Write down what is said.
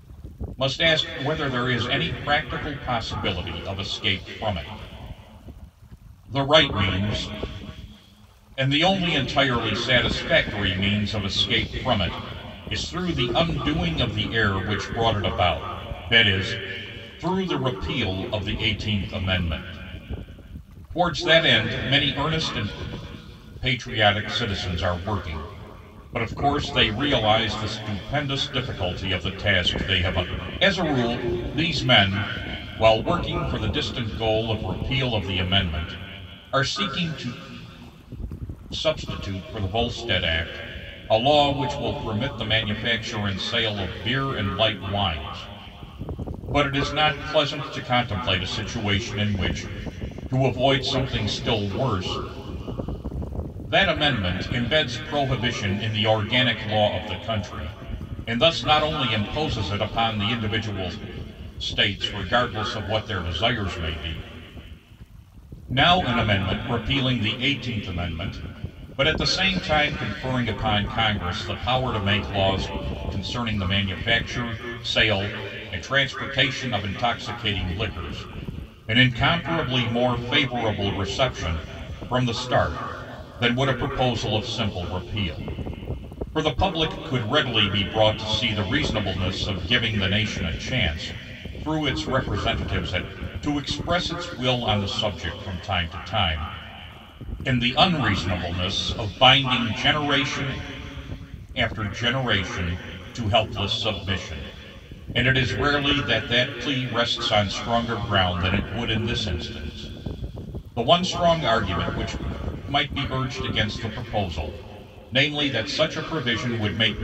must ask whether there is any practical possibility of escape from it. The right means, and the only entirely satisfactory means of escape from it, is through the undoing of the error which brought it about, that is, through the repeal of the 18th Amendment. Towards that end, many earnest and patriotic citizens are working, but of course they realize the stupendous difficulty of the task they have undertaken. As a rule, these men, while working for the distant goal of repeal of the amendment, are seeking to substitute for the Volstead Act a law which will permit the manufacture and sale of beer and light wines. But it is not pleasant to contemplate a situation in which, to avoid something still worse, that amendment embeds prohibition in the organic law of the country, and thus not only imposes it upon the individual states regardless of what their desires may be. Now an amendment repealing the 18th Amendment, but at the same time conferring upon Congress the power to make laws concerning the manufacture, sale, and transportation of intoxicating liquors, an incomparably more favorable reception from the start than would a proposal of simple repeal. For the public could readily be brought to see the reasonableness of giving the nation a chance, through its representatives, to express its will on the subject from time to time, and the unreasonableness of binding generation after generation to helpless submission. And it is rarely that that plea rests on stronger ground than it would in this instance. The one strong argument which might be urged against the proposal, namely that such a provision would make